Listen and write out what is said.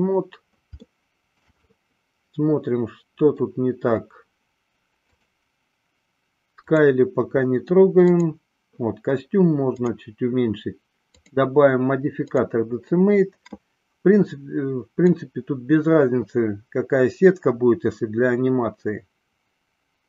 мод. Смотрим, что тут не так. Скайли пока не трогаем. Вот, костюм можно чуть уменьшить. Добавим модификатор Decimate. В принципе, тут без разницы, какая сетка будет, если для анимации.